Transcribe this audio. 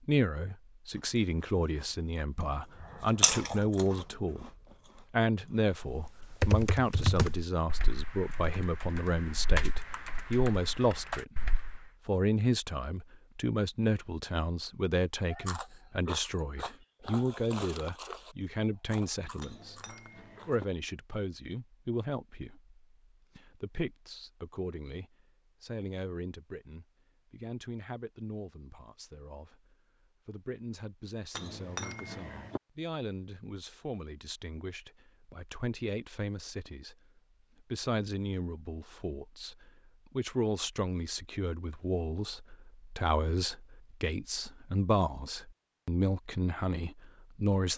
Nero, succeeding Claudius in the empire, undertook no wars at all, and, therefore, among countless other disasters brought by him upon the Roman state, he almost lost Britain, for in his time 2 most notable towns were there taken and destroyed. You will go thither, you can obtain settlements, or if any should oppose you, we will help you. The Picts, accordingly, sailing over into Britain, began to inhabit the northern parts thereof, for the Britons had possessed themselves of the southern. The island was formerly distinguished by 28 famous cities, besides innumerable forts, which were all strongly secured with walls, towers, gates, and bars. Milk and honey, nor is